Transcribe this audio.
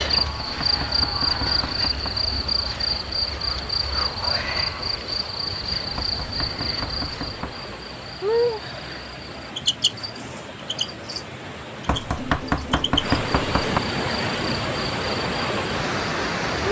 (no speech)